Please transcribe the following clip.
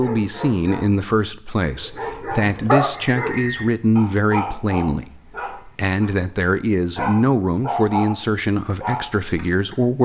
will be seen in the first place that this check is written very plainly, and that there is no room for the insertion of extra figures or